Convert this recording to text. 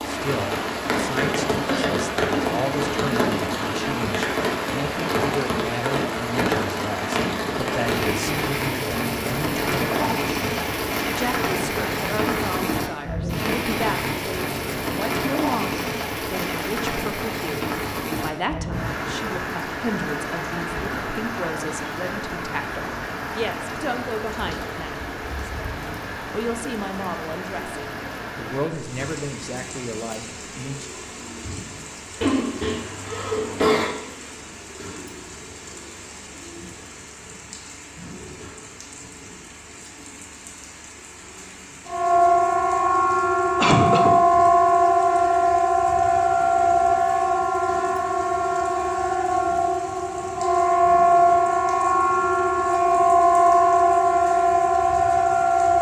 Still, science teaches us that as all this turmoil can change, nothing either matter or nature is lost, but that it is simply controlling one eternal condition. Jack and Skirt put on his own desires and would be back in what no longer than a rich purple hue. By that time, she would have hundreds of these little pink roses ready to attack her. Yes, don't go behind it now, or you'll see my model undressing. The world has never been exactly alike.